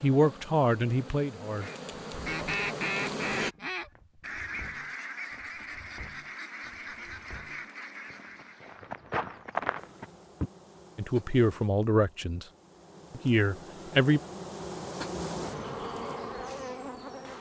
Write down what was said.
He worked hard and he played hard. And to appear from all directions. Here,